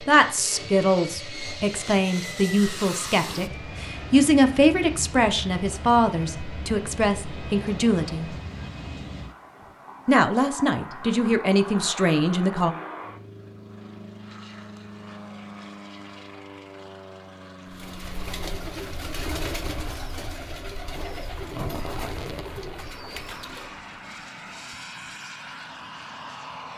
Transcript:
"That's Skittles," exclaimed the youthful skeptic, using a favorite expression of his father's to express incredulity. "Now, last night, did you hear anything strange in the car?"